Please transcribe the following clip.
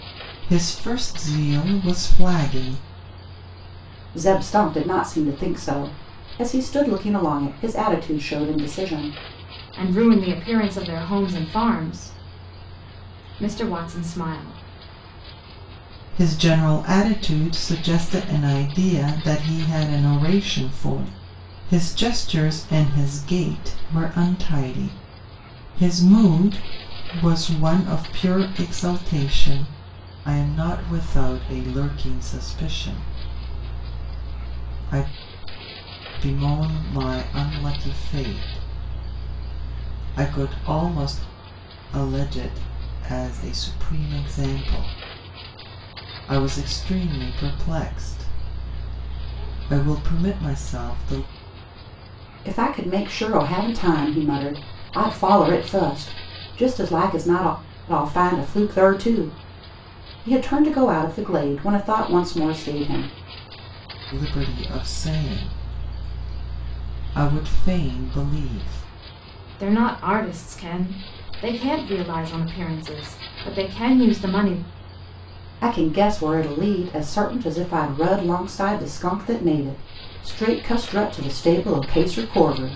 His first zeal was flagging. Zeb Stump did not seem to think so. As he stood looking along it, his attitude showed indecision. And ruin the appearance of their homes and farms. Mr. Watson smiled. His general attitude suggested an idea that he had an oration for. His gestures and his gait were untidy. His mood was one of pure exaltation. I am not without a lurking suspicion. I bemoan my unlucky fate. I could almost allege it as a supreme example. I was extremely perplexed. I will permit myself the... If I could make sure I'll have a time, he muttered, I'd foller it first. Just as like as not I'll find a fluke there too. He had turned to go out of the glade when a thought once more stayed him. Liberty of saying, I would fain believe. They're not artists, Ken. They can't realize on appearances, but they can use the money. I can guess where it'll lead, as certain as if I'd rud alongside the skunk that made it. Straight custrut to the stable of Pacer Corver.